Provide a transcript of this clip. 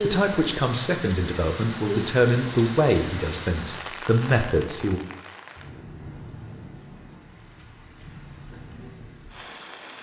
The type which comes second in development will determine the way he does things, the methods he will